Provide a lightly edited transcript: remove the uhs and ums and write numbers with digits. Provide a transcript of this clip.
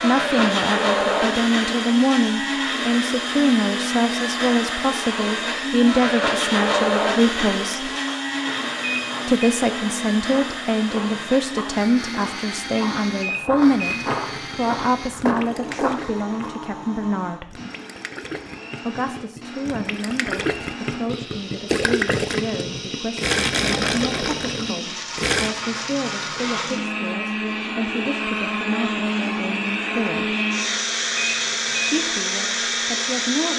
Nothing, however, could be done until the morning, when, securing ourselves as well as possible, we endeavored to snatch a little repose. To this I consented, and in the first attempt, after staying under a full minute, brought up a small leather trunk belonging to Captain Bernard. Augustus, too, I remember, approached me with a serious air and requested to take him a pocket comb, as his hair was full of whiskers, and he wished to get the knife while going on shore. Chiefly was that he had no